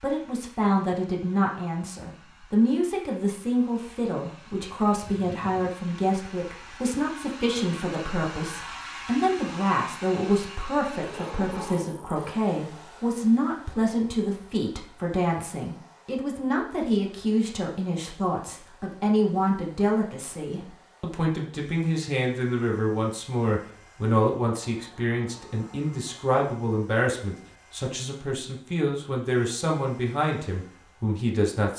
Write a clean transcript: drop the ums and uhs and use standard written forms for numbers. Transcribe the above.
but it was found that it did not answer. The music of the single fiddle, which Crosby had hired from Guestwick, was not sufficient for the purpose, and then the grass, though it was perfect for purposes of croquet, was not pleasant to the feet for dancing. It was not that he accused her in his thoughts of any want of delicacy. On the point of dipping his hand in the river once more, when all at once he experienced an indescribable embarrassment, such as a person feels when there is someone behind him whom he does not